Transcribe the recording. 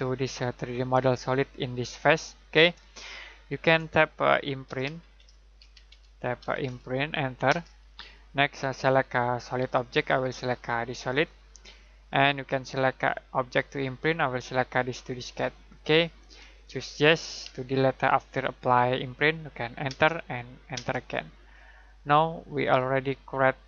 to this 3D model solid in this phase. Okay, you can tap imprint, enter. Next, select solid object. I will select this solid, and you can select object to imprint. I will select this to diskette. Okay, choose yes to delete after apply imprint. You can enter and enter again. Now we already create